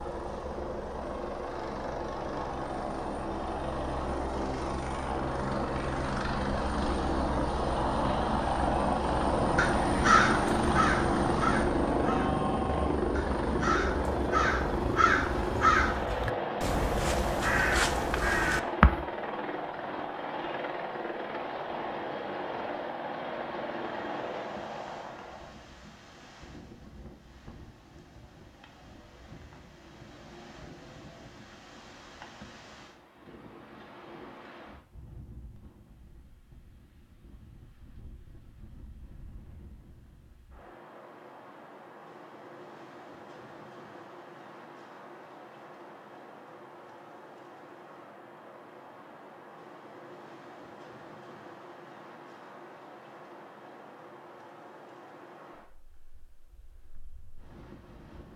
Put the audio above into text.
(no speech)